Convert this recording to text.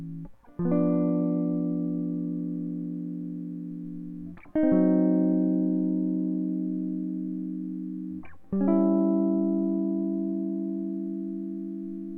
(no speech)